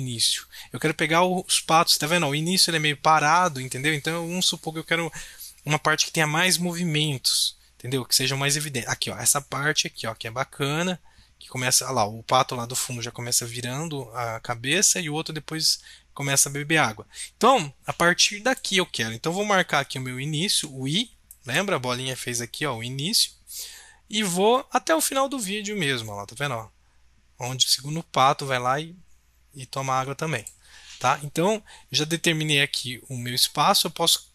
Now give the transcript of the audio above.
início. Eu quero pegar os patos, tá vendo? O início ele é meio parado, entendeu? Então vamos supor que eu quero uma parte que tenha mais movimentos, entendeu? Que sejam mais evidentes. Aqui, ó, essa parte aqui, ó, que é bacana, que começa, olha lá, o pato lá do fundo já começa virando a cabeça e o outro depois começa a beber água. Então, a partir daqui eu quero. Então, vou marcar aqui o meu início, o I. Lembra? A bolinha fez aqui, ó, o início. E vou até o final do vídeo mesmo, ó, tá vendo? Ó? Onde o segundo pato vai lá e toma água também. Tá? Então, eu já determinei aqui o meu espaço. Eu posso